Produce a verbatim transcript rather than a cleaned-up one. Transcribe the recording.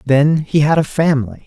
Then he had a family.